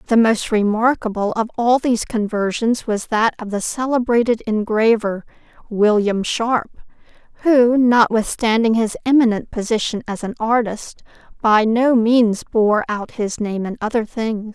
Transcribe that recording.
The most remarkable of all these conversions was that of the celebrated engraver, William Sharp, who, notwithstanding his eminent position as an artist, by no means bore out his name in other things.